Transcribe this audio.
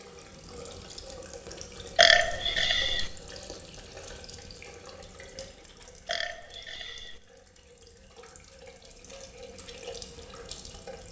(no speech)